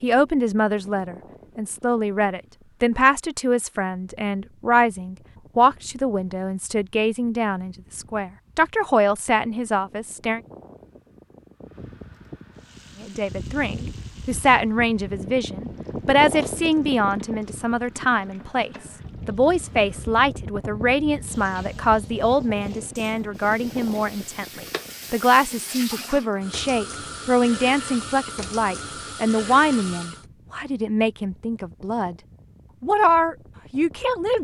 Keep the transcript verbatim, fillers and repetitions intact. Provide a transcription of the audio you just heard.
He opened his mother's letter and slowly read it, then passed it to his friend and, rising, walked to the window and stood gazing down into the square. Doctor Hoyle sat in his office staring at David Thring, who sat in range of his vision, but as if seeing beyond him into some other time and place. The boy's face lighted with a radiant smile that caused the old man to stand regarding him more intently. The glasses seemed to quiver and shake, throwing dancing flecks of light, and the wine in them, why did it make him think of blood? What are... You can't live